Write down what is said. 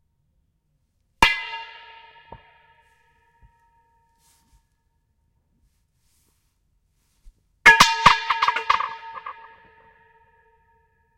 (no speech)